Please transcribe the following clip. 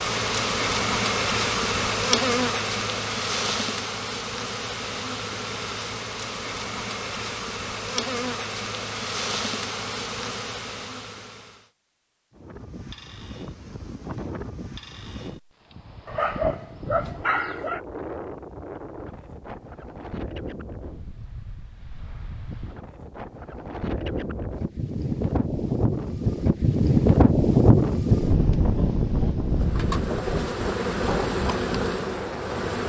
(no speech)